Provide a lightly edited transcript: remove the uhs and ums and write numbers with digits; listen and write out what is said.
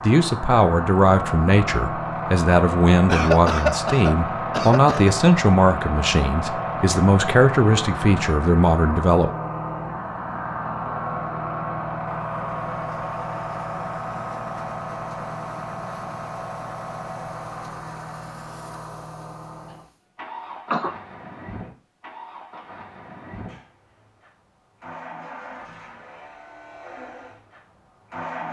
The use of power derived from nature, as that of wind and water and steam, while not the essential mark of machines, is the most characteristic feature of their modern development.